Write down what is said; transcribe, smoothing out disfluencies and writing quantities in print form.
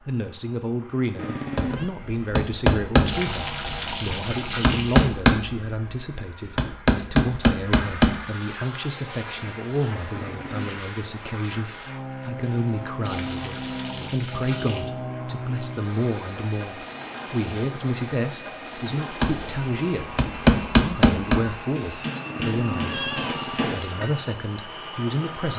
The nursing of old Greenow had not been very disagreeable to her, nor had it taken longer than she had anticipated. As to what I owe her, and the anxious affection of all my beloved family on this occasion, I can only cry over it, and pray God to bless them more and more. We hear that Mrs. S. does not quit Tangier. Why and wherefore? Arrived. And in another second he was in the presence